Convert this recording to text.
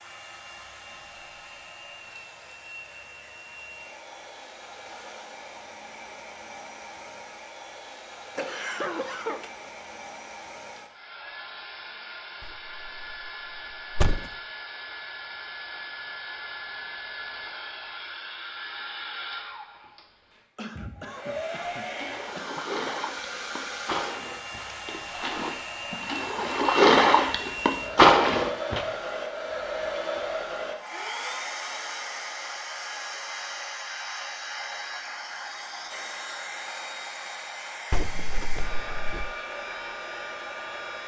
(no speech)